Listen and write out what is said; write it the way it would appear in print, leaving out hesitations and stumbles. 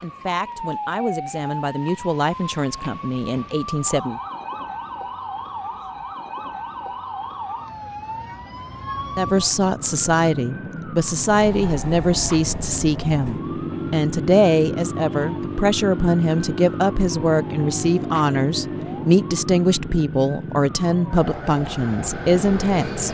In fact, when I was examined by the Mutual Life Insurance Company in 1870, never sought society, but society has never ceased to seek him. And today, as ever, the pressure upon him to give up his work and receive honors, meet distinguished people, or attend public functions is intense.